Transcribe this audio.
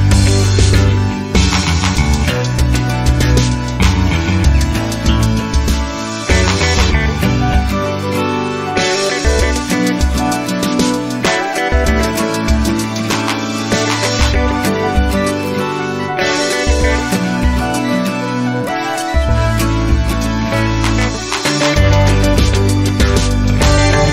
(no speech)